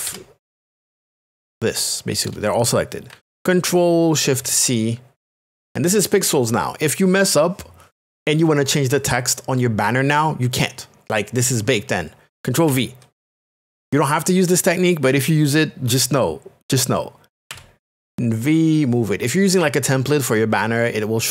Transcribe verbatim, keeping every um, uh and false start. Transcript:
this, basically. They're all selected. Control Shift C. And this is pixels now. If you mess up and you want to change the text on your banner now, you can't. Like, this is baked in. Control V. You don't have to use this technique, but if you use it, just know. Just know. And V, move it. If you're using like a template for your banner, it will show